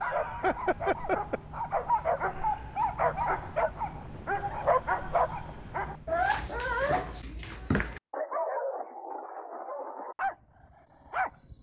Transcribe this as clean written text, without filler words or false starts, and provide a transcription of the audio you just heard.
(no speech)